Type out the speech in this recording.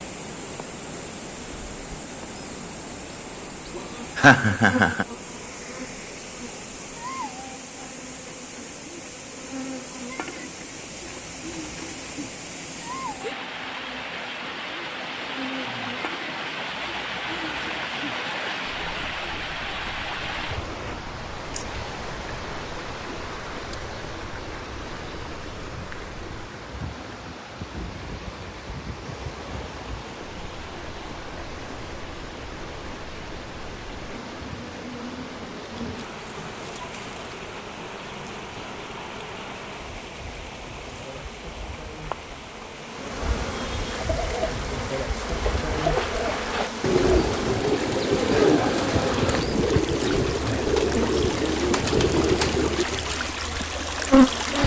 (no speech)